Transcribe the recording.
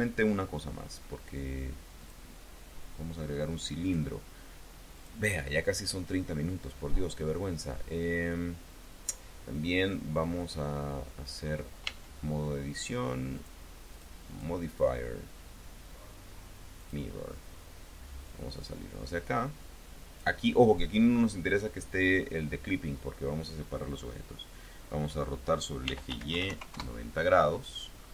Una cosa más, porque vamos a agregar un cilindro. Vea, ya casi son 30 minutos, por Dios, qué vergüenza. También vamos a hacer modo de edición, modifier, mirror. Vamos a salirnos de acá. Aquí, ojo, que aquí no nos interesa que esté el de clipping, porque vamos a separar los objetos. Vamos a rotar sobre el eje Y 90 grados.